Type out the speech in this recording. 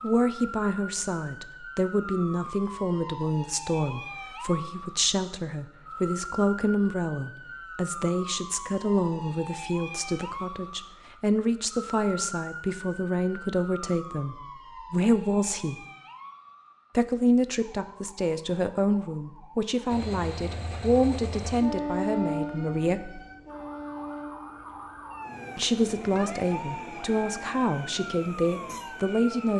Were he by her side, there would be nothing formidable in the storm, for he would shelter her with his cloak and umbrella, as they should scud along over the fields to the cottage, and reach the fireside before the rain could overtake them. Where was he? Pecolina tripped up the stairs to her own room, which she found lighted, warmed and attended by her maid, Maria. She was at last able to ask how she came there. The lady no